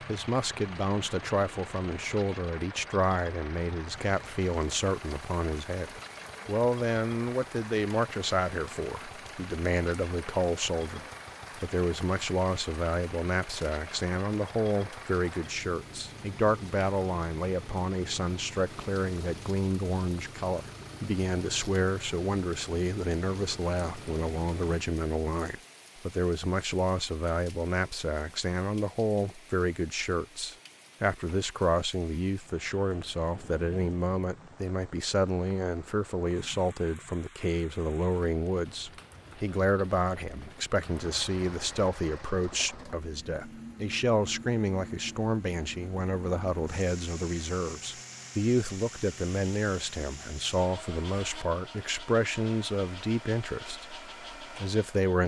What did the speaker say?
His musket bounced a trifle from his shoulder at each stride and made his cap feel uncertain upon his head. "Well then, what did they march us out here for?" he demanded of the tall soldier. But there was much loss of valuable knapsacks, and on the whole, very good shirts. A dark battle line lay upon a sun-struck clearing that gleamed orange color. He began to swear so wondrously that a nervous laugh went along the regimental line. But there was much loss of valuable knapsacks, and on the whole, very good shirts. After this crossing, the youth assured himself that at any moment they might be suddenly and fearfully assaulted from the caves of the lowering woods. He glared about him, expecting to see the stealthy approach of his death. A shell screaming like a storm banshee went over the huddled heads of the reserves. The youth looked at the men nearest him and saw, for the most part, expressions of deep interest, as if they were